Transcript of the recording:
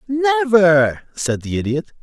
"Never," said the Idiot.